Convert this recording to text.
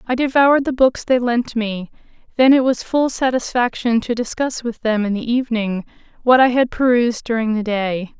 I devoured the books they lent me. Then it was full satisfaction to discuss with them in the evening what I had perused during the day.